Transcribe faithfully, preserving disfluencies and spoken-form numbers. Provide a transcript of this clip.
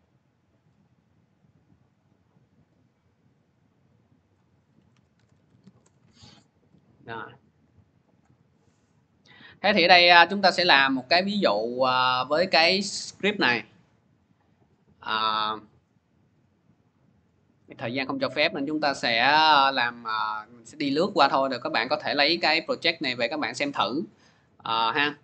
Rồi. Thế thì ở đây chúng ta sẽ làm một cái ví dụ với cái script này. À, thời gian không cho phép nên chúng ta sẽ làm mình sẽ đi lướt qua thôi, rồi các bạn có thể lấy cái project này về các bạn xem thử à, ha.